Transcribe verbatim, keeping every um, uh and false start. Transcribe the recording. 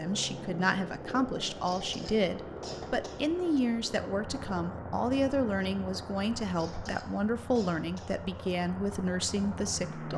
She could not have accomplished all she did, but in the years that were to come, all the other learning was going to help that wonderful learning that began with nursing the sick dog.